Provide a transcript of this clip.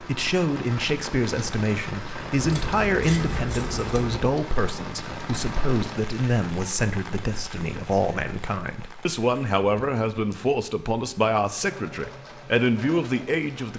It showed, in Shakespeare's estimation, his entire independence of those dull persons who supposed that in them was centered the destiny of all mankind. This one, however, has been forced upon us by our secretary, and in view of the age of the